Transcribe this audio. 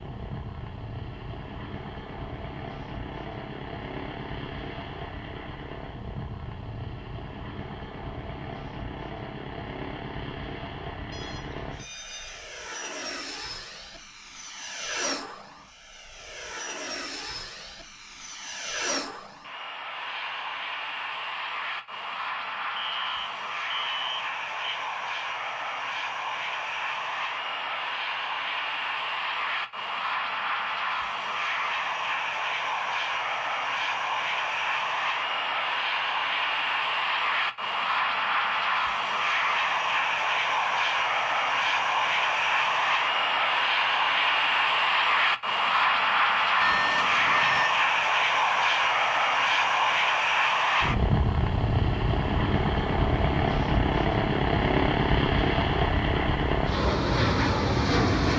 (no speech)